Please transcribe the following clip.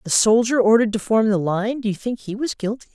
The soldier ordered to form the line? Do you think he was guilty?